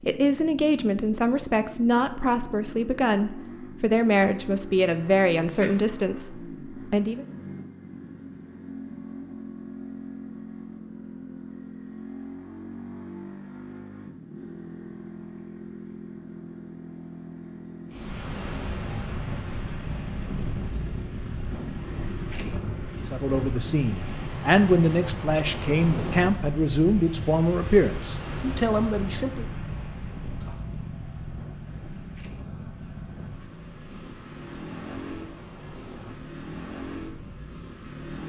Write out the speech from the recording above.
It is an engagement in some respects not prosperously begun, for their marriage must be at a very uncertain distance, and even... settled over the scene, and when the next flash came, the camp had resumed its former appearance. You tell him that he simply...